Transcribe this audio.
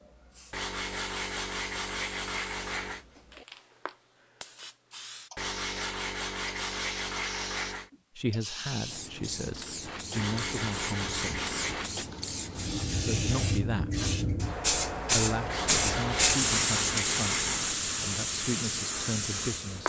She has had, she says, enough of our conversation. So it cannot be that. Alas, it is my sweetness I confront, and that sweetness has turned to bitterness